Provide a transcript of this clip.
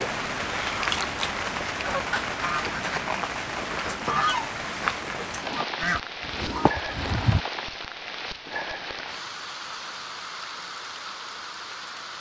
(no speech)